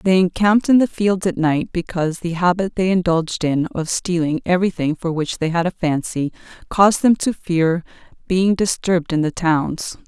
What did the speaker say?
They encamped in the fields at night because the habit they indulged in of stealing everything for which they had a fancy caused them to fear being disturbed in the towns.